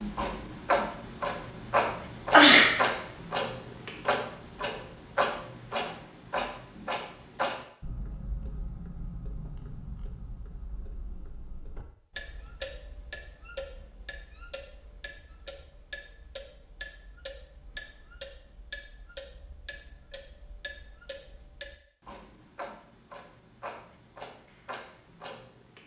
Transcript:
(no speech)